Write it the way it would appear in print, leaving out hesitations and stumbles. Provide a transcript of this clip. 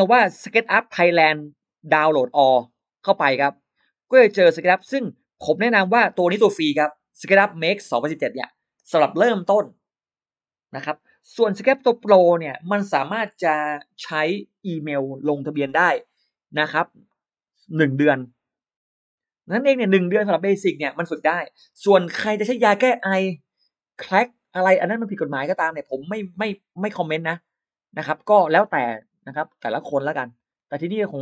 ว่า SketchUp Thailand Download All เข้าไปครับก็จะเจอ SketchUp ซึ่งผมแนะนำว่าตัวนี้ตัวฟรีครับ SketchUp Make 2017เนี่ยสำหรับเริ่มต้นนะครับส่วน SketchUp ตัว Pro เนี่ยมันสามารถจะใช้อีเมลลงทะเบียนได้นะครับ1 เดือนนั่นเองเนี่ย1 เดือนสำหรับเบสิกเนี่ยมันฝึกได้ส่วนใครจะใช้ยาแก้ไอแคลกอะไรอันนั้นมันผิดกฎหมายก็ตามเนี่ยผมไม่คอมเมนต์นะครับก็แล้วแต่นะครับแต่ละคนแล้วกันแต่ที่นี่